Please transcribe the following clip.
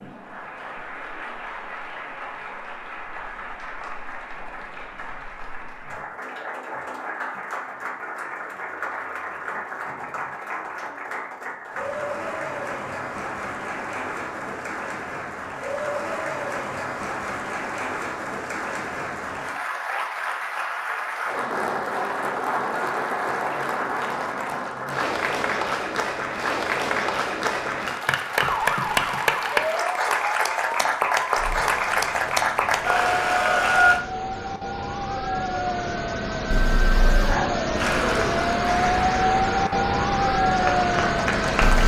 (no speech)